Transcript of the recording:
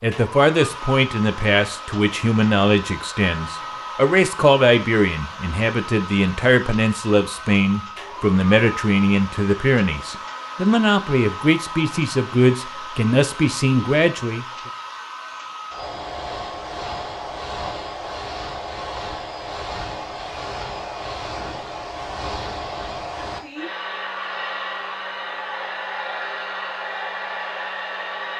At the farthest point in the past to which human knowledge extends, a race called Iberian inhabited the entire peninsula of Spain from the Mediterranean to the Pyrenees. The monopoly of great species of goods can thus be seen gradually